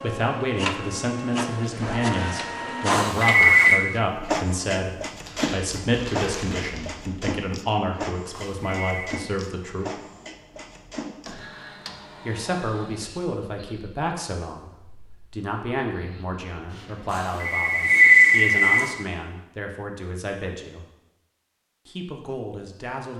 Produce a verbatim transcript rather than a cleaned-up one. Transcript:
Without waiting for the sentiments of his companions, Lord Robert started up and said, "I submit to this condition and think it an honor to expose my life to serve the truth." "Your supper will be spoiled if I keep it back so long." "Do not be angry, Morgiana," replied Ali Baba. "He is an honest man, therefore do as I bid you." A heap of gold has dazzled